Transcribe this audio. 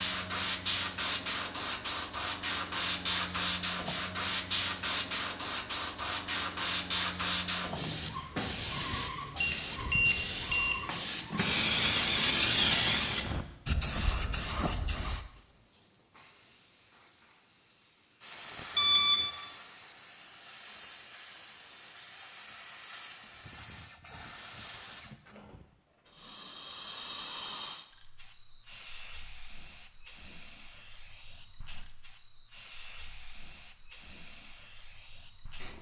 (no speech)